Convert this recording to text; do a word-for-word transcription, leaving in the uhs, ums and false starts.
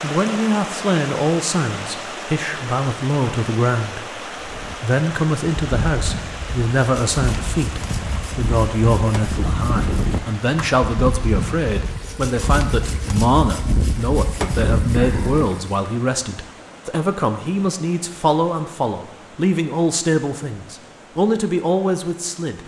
When he hath slain all sounds, Ish boweth low to the ground. Then cometh into the house, with never a sound of feet, the god Yohoneth Lahai. And then shall the gods be afraid, when they find that Mana knoweth that they have made worlds while he rested. That ever come he must needs follow and follow, leaving all stable things, only to be always with Slid,